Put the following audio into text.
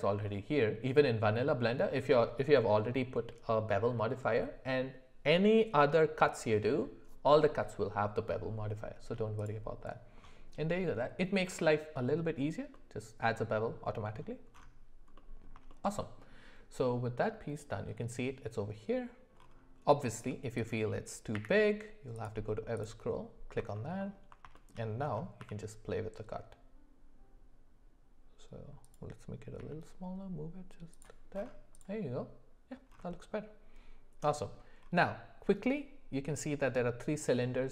already here. Even in vanilla Blender, if you have already put a bevel modifier, and any other cuts you do, all the cuts will have the bevel modifier, so don't worry about that. And there you go. That it makes life a little bit easier. Just adds a bevel automatically. Awesome. So with that piece done, you can see it's over here. Obviously, if you feel it's too big, you'll have to go to Ever Scroll, click on that, and now you can just play with the cut. So let's make it a little smaller, move it just there. There you go. Yeah, that looks better. Awesome. Now, quickly, you can see that there are 3 cylinders